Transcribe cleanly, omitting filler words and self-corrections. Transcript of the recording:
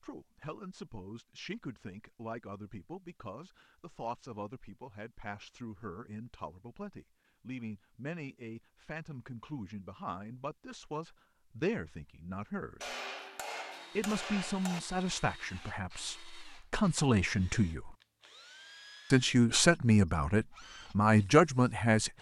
True, Helen supposed she could think like other people because the thoughts of other people had passed through her in tolerable plenty, leaving many a phantom conclusion behind, but this was their thinking, not hers. It must be some satisfaction, perhaps, consolation to you. Since you set me about it, my judgment has